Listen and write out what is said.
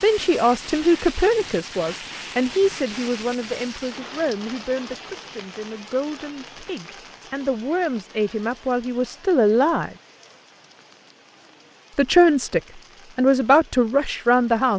Then she asked him who Copernicus was, and he said he was one of the emperors of Rome who burned the Christians in a golden pig, and the worms ate him up while he was still alive. The churn stick, and was about to rush round the house